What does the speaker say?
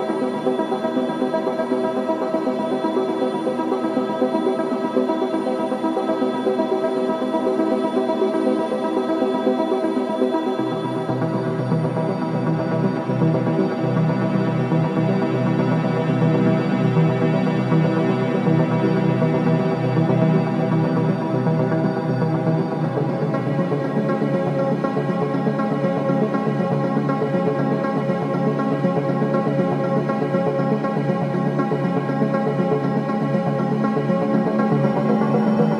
(no speech)